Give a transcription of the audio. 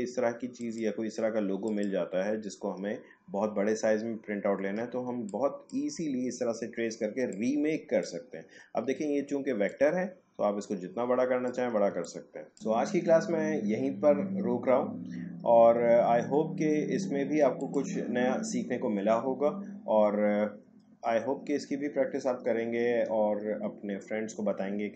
इस तरह की चीज़ या कोई इस तरह का लोगो मिल जाता है जिसको हमें बहुत बड़े साइज़ में प्रिंट आउट लेना है, तो हम बहुत ईजीली इस तरह से ट्रेस करके रीमेक कर सकते हैं। अब देखें ये चूँकि वेक्टर है तो आप इसको जितना बड़ा करना चाहें बड़ा कर सकते हैं। सो आज की क्लास मैं यहीं पर रोक रहा हूँ और आई होप कि इसमें भी आपको कुछ नया सीखने को मिला होगा और आई होप कि इसकी भी प्रैक्टिस आप करेंगे और अपने फ्रेंड्स को बताएंगे।